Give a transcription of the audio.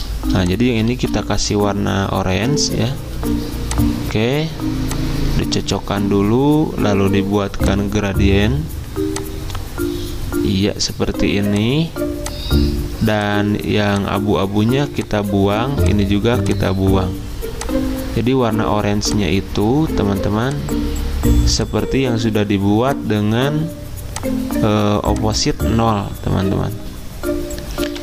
Nah, jadi yang ini kita kasih warna orange ya. Oke, dicocokkan dulu, lalu dibuatkan gradien. Iya, seperti ini. Dan yang abu-abunya kita buang, ini juga kita buang. Jadi warna orange-nya itu, teman-teman, seperti yang sudah dibuat dengan opposite 0, teman-teman.